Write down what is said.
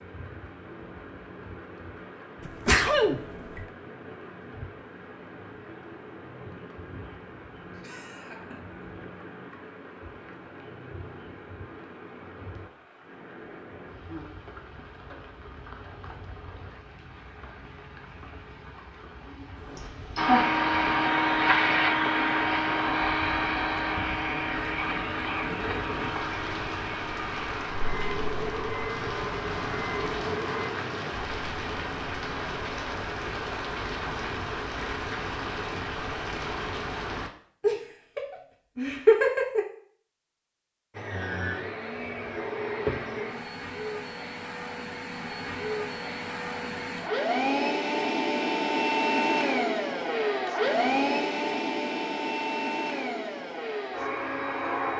(no speech)